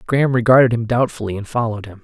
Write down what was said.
Graham regarded him doubtfully and followed him.